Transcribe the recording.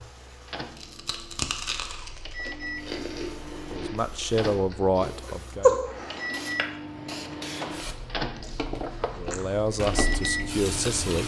There's much shadow of right of gate. It allows us to secure Sicily.